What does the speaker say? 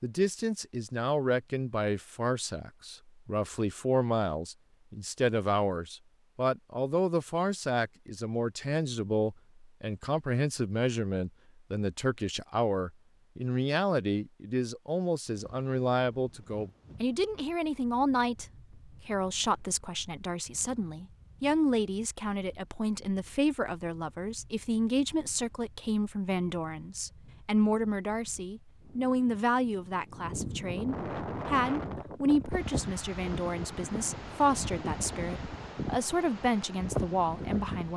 The distance is now reckoned by farsakhs, roughly 4 miles, instead of hours. But although the farsakh is a more tangible and comprehensive measurement than the Turkish hour, in reality, it is almost as unreliable to go. And you didn't hear anything all night? Carol shot this question at Darcy suddenly. Young ladies counted it a point in the favor of their lovers if the engagement circlet came from Van Doren's, and Mortimer Darcy, knowing the value of that class of trade, had, when he purchased Mr. Van Doren's business, fostered that spirit, a sort of bench against the wall and behind one.